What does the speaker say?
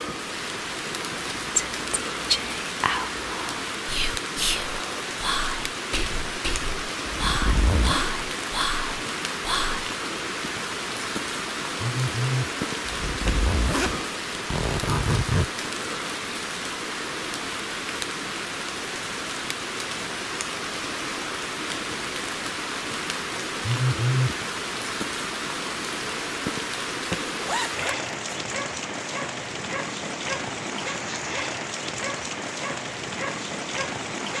to DJ Outlaw.